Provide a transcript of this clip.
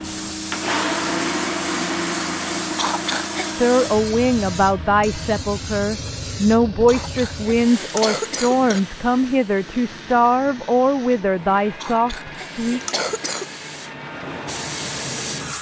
Stir a wing about thy sepulchre, no boisterous winds or storms come hither to starve or wither thy soft, sweet